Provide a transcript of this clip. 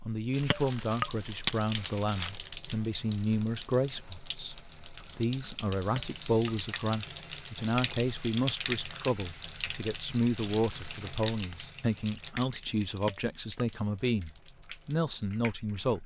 On the uniform dark reddish brown of the land can be seen numerous grey spots. These are erratic boulders of granite, but in our case we must risk trouble to get smoother water for the ponies, taking altitudes of objects as they come abeam. Nilsson noting result.